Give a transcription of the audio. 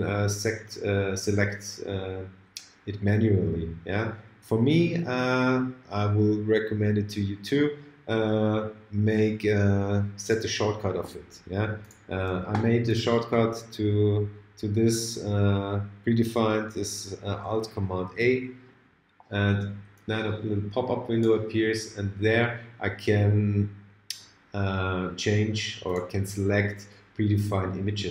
select it manually. Yeah, for me, I will recommend it to you too. Set the shortcut of it. Yeah, I made the shortcut to this predefined is Alt Command A, and then a little pop-up window appears, and there I can change or can select predefined images.